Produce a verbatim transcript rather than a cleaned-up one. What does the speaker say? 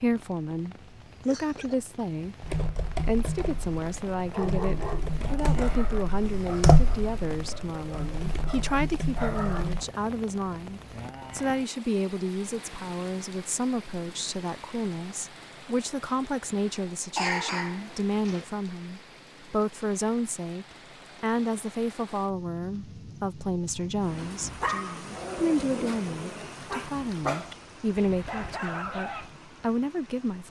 Here, Foreman. Look after this sleigh, and stick it somewhere so that I can get it without looking through one hundred fifty others tomorrow morning. He tried to keep her image out of his mind, so that he should be able to use its powers with some approach to that coolness which the complex nature of the situation demanded from him, both for his own sake and as the faithful follower of plain Mister Jones. Come into a doorway to flatter me, even to make love to me, but I would never give myself